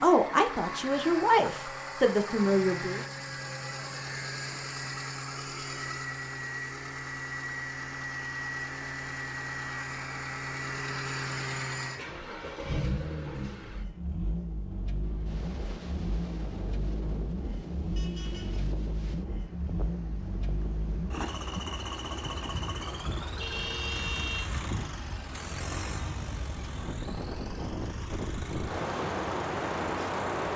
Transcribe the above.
Oh, I thought she was your wife, said the familiar brute.